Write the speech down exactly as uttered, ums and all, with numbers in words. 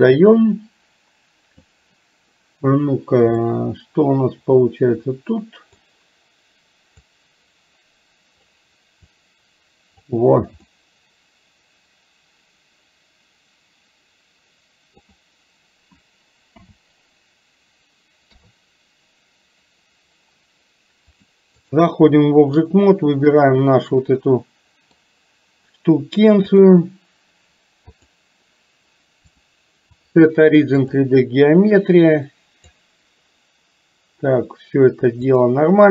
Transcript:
даем. А ну-ка, что у нас получается тут? Вот. Заходим в Object Mode, выбираем нашу вот эту штукенцию. Set Origin три дэ геометрия. Так, все это дело нормально.